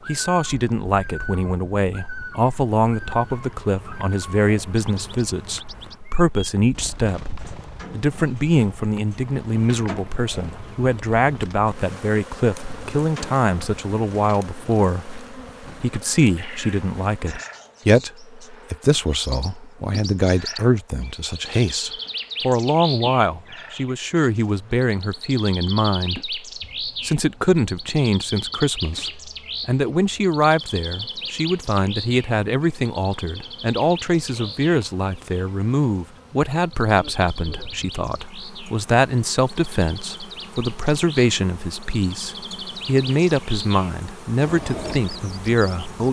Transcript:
He saw she didn't like it when he went away, off along the top of the cliff on his various business visits, purpose in each step, a different being from the indignantly miserable person who had dragged about that very cliff, killing time such a little while before. He could see she didn't like it. Yet, if this were so, why had the guide urged them to such haste? For a long while, she was sure he was bearing her feeling in mind, since it couldn't have changed since Christmas, and that when she arrived there, she would find that he had had everything altered, and all traces of Vera's life there removed. What had perhaps happened, she thought, was that in self-defense, for the preservation of his peace, he had made up his mind never to think of Vera. Oh